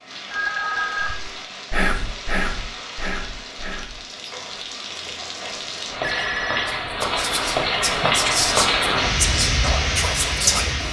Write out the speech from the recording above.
(no speech)